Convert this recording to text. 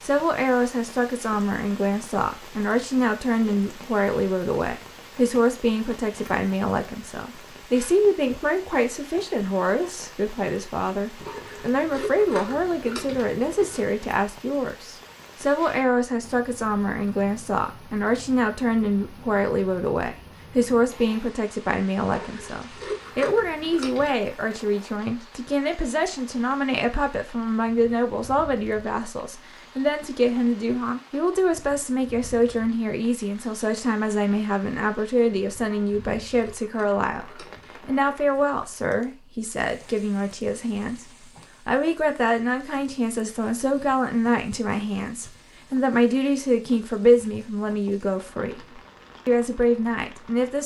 Several arrows had struck his armor, and glanced saw, and Archie now turned and quietly rode away, his horse being protected by a male like himself. "They seem to think mine quite sufficient, Horace," replied his father, "and I am afraid will hardly consider it necessary to ask yours." Several arrows had struck his armor, and glanced saw, and Archie now turned and quietly rode away, his horse being protected by a male like himself. "It were an easy way," Archie rejoined, "to get in possession to nominate a puppet from among the nobles already your vassals, and then to get him to do harm. He will do his best to make your sojourn here easy until such time as I may have an opportunity of sending you by ship to Carlisle. And now farewell, sir," he said, giving Archie his hand. "I regret that an unkind chance has thrown so gallant a knight into my hands, and that my duty to the king forbids me from letting you go free. You as a brave knight, and if this